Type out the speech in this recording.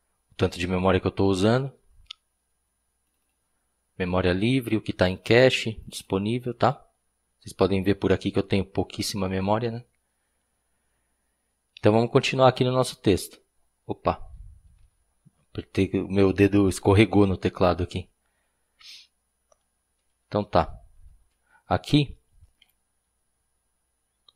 o tanto de memória que eu estou usando. Memória livre, o que está em cache disponível, tá? Vocês podem ver por aqui que eu tenho pouquíssima memória, né? Então vamos continuar aqui no nosso texto. Opa! Apertei, o meu dedo escorregou no teclado aqui. Então tá. Aqui